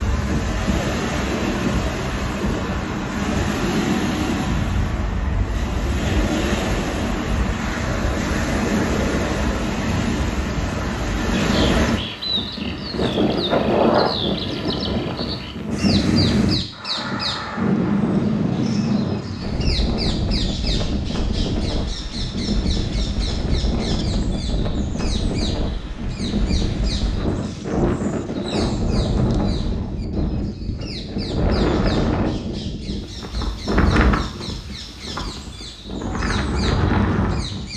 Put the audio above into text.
(no speech)